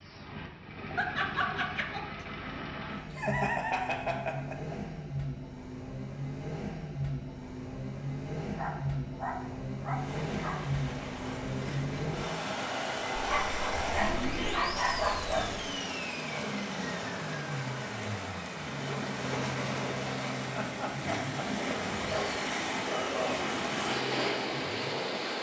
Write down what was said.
(no speech)